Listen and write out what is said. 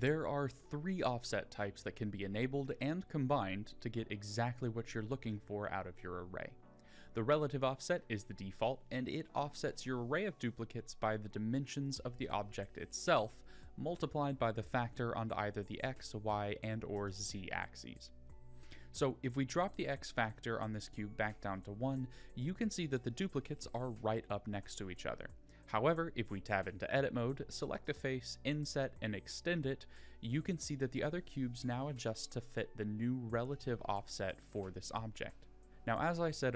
There are 3 offset types that can be enabled and combined to get exactly what you're looking for out of your array. The relative offset is the default, and it offsets your array of duplicates by the dimensions of the object itself, multiplied by the factor on either the x, y, and/or z axes. So if we drop the x factor on this cube back down to 1, you can see that the duplicates are right up next to each other. However, if we tab into edit mode, select a face, inset, and extend it, you can see that the other cubes now adjust to fit the new relative offset for this object. Now, as I said